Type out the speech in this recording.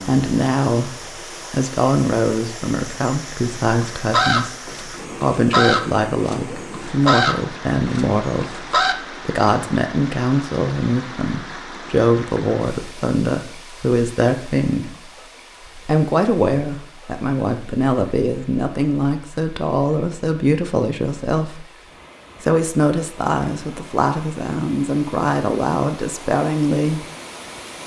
And now, as dawn rose from her Trout-sized cousins, harbinger of life alike, mortals and immortals, the gods met in council, and with them Jove, the Lord of Thunder, who is their king. I am quite aware that my wife Penelope is nothing like so tall or so beautiful as yourself. So he smote his thighs with the flat of his hands and cried aloud despairingly,